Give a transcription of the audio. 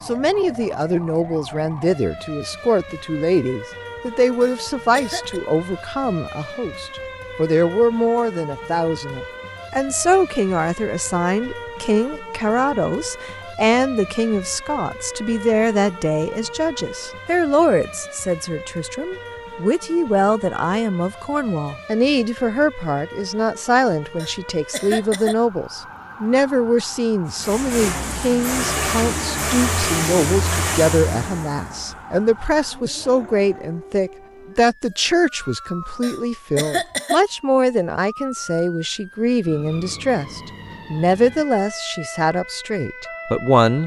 So many of the other nobles ran thither to escort the two ladies, that they would have sufficed to overcome a host, for there were more than 1,000. And so King Arthur assigned King Carados and the King of Scots to be there that day as judges. "Fair lords," said Sir Tristram, "wit ye well that I am of Cornwall." Enide, for her part, is not silent when she takes leave of the nobles. Never were seen so many kings, counts, dukes, and nobles together at a mass, and the press was so great and thick that the church was completely filled. Much more than I can say was she grieving and distressed. Nevertheless, she sat up straight. But one,